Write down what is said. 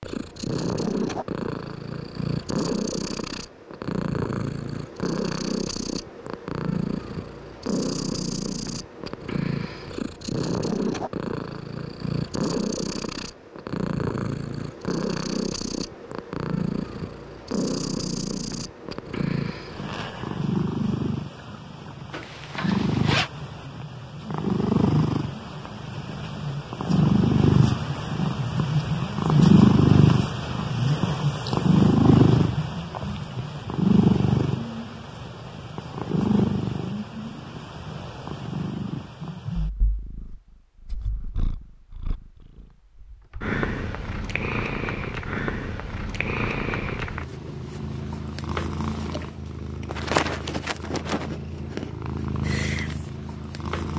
(no speech)